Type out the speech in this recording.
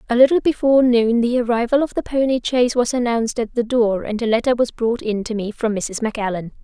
A little before noon, the arrival of the pony chaise was announced at the door, and a letter was brought in to me from Mrs. Macallan.